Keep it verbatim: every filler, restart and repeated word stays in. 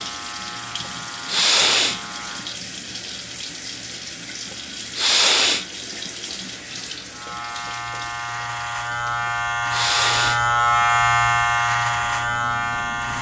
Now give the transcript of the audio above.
(no speech)